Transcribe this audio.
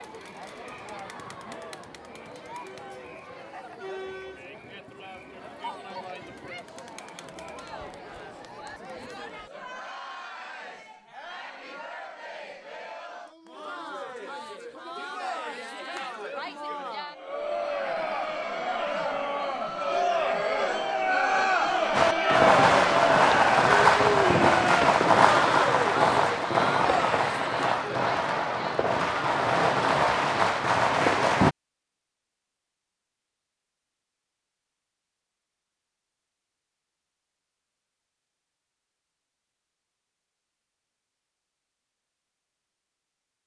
(no speech)